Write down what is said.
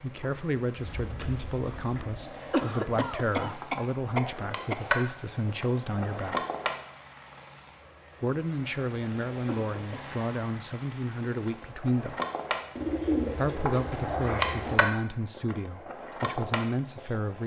He carefully registered the principal accomplice of the Black Terror, a little hunchback with a face to send chills down your back. Gordon and Shirley and Marilyn Loring draw down $1,700 a week between them. Parr pulled up with a flourish before the Manton studio, which was an immense affair of